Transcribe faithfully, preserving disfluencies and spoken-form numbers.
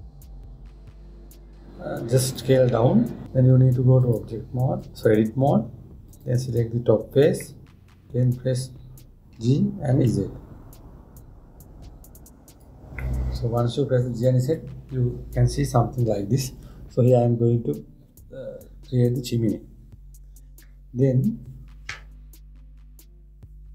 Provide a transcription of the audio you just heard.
Uh, just scale down. Then you need to go to object mode, so edit mode. Then select the top face. Then press G and Z. So once you press G and Z, you can see something like this. So here I am going to uh, create the chimney. Then